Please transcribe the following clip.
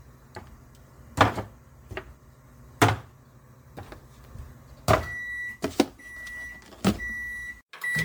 (no speech)